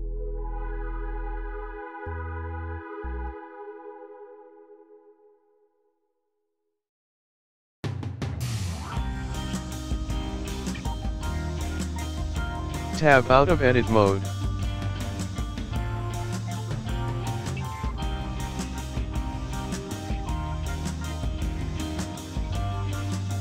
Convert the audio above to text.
Tab out of edit mode.